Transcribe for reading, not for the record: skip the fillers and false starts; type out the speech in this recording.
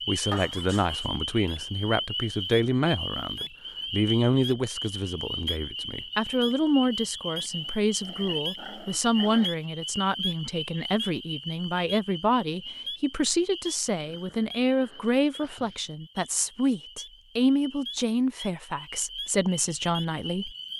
We selected a nice one between us, and he wrapped a piece of Daily Mail around it, leaving only the whiskers visible, and gave it to me. After a little more discourse in praise of gruel, with some wondering at its not being taken every evening by everybody, he proceeded to say, with an air of grave reflection, that sweet, amiable Jane Fairfax, said Mrs. John Knightley,